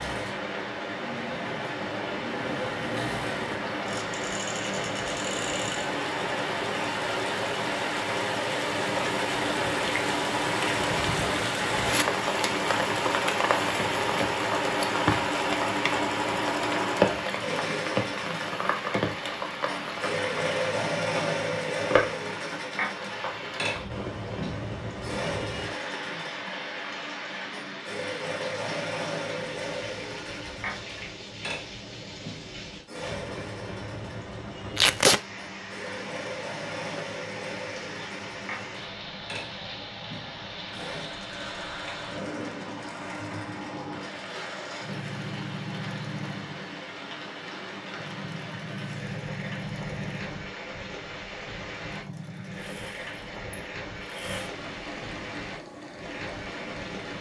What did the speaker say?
(no speech)